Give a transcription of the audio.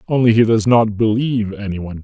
only he does not believe anyone.